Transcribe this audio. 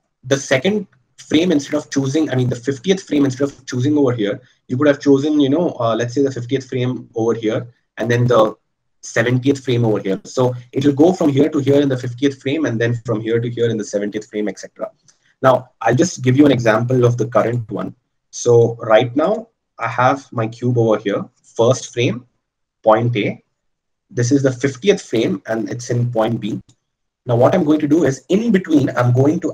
the second frame, instead of choosing, I mean, the 50th frame, instead of choosing over here, you could have chosen, you know, let's say the 50th frame over here, and then the 70th frame over here. So it will go from here to here in the 50th frame, and then from here to here in the 70th frame, etc. Now, I'll just give you an example of the current one. So right now, I have my cube over here, first frame, point A. This is the 50th frame, and it's in point B. Now, what I'm going to do is, in between, I'm going to